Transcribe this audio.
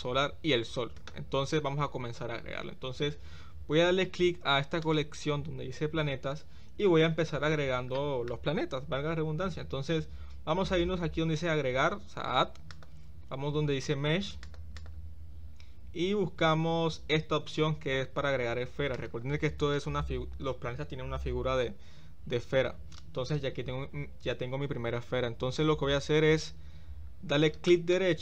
solar y el sol. Entonces vamos a comenzar a agregarlo. Entonces voy a darle clic a esta colección donde dice planetas y voy a empezar agregando los planetas, valga la redundancia. Entonces vamos a irnos aquí donde dice agregar, o sea, add. Vamos donde dice mesh y buscamos esta opción que es para agregar esfera. Recuerden que esto es los planetas tienen una figura de esfera. Entonces ya aquí ya tengo mi primera esfera. Entonces lo que voy a hacer es darle clic derecho